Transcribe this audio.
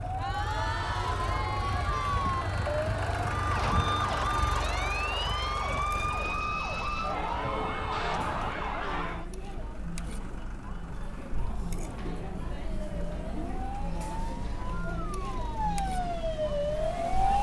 (no speech)